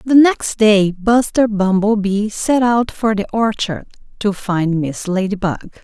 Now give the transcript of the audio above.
The next day, Buster Bumblebee set out for the orchard to find Miss Ladybug.